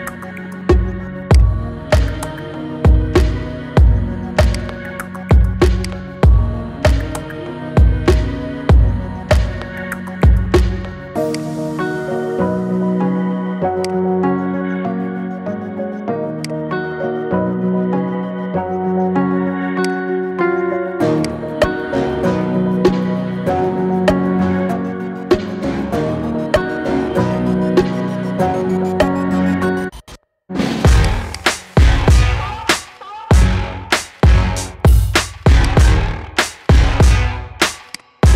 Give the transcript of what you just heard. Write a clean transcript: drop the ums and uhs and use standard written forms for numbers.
(no speech)